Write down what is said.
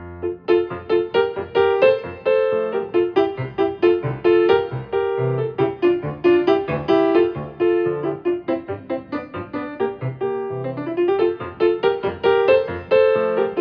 (no speech)